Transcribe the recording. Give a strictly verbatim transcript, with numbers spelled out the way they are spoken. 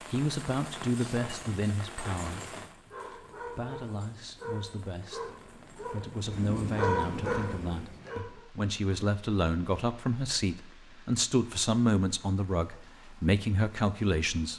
He was about to do the best within his power. Bad, alas, was the best, but it was of no avail now to think of that. When she was left alone, got up from her seat and stood for some moments on the rug, making her calculations.